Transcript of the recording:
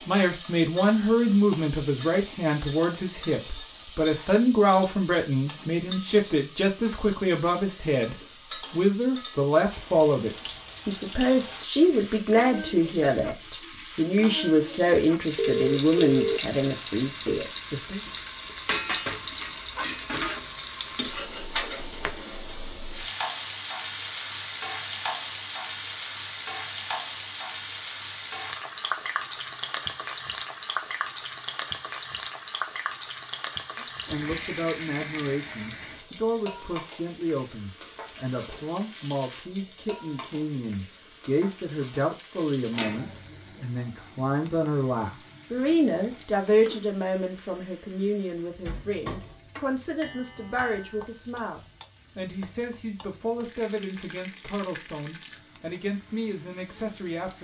Maiersk made one hurried movement of his right hand towards his hip, but a sudden growl from Breton made him shift it just as quickly above his head, whither the left followed it. He supposed she would be glad to hear that. He knew she was so interested in women's having a free spirit. And looked about in admiration. The door was pushed gently open, and a plump Maltese kitten came in, gazed at her doubtfully a moment, and then climbed on her lap. Verena, diverted a moment from her communion with her friend, considered Mr. Burrage with a smile. And he says he's the fullest evidence against Tartlestone, and against me as an accessory after